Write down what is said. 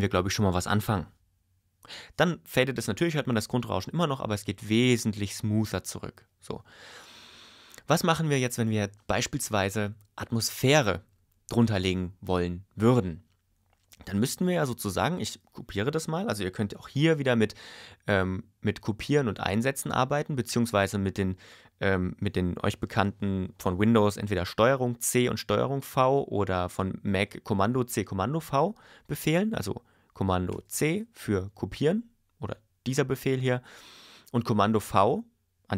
wir, glaube ich, schon mal was anfangen. Dann fadet es natürlich, hört man das Grundrauschen immer noch, aber es geht wesentlich smoother zurück. So. Was machen wir jetzt, wenn wir beispielsweise Atmosphäre drunter legen wollen würden? Dann müssten wir ja sozusagen, ich kopiere das mal, also ihr könnt auch hier wieder mit Kopieren und Einsetzen arbeiten, beziehungsweise mit den euch bekannten von Windows entweder Steuerung C und Steuerung V oder von Mac Kommando C, Kommando V Befehlen, also Kommando C für Kopieren oder dieser Befehl hier und Kommando V,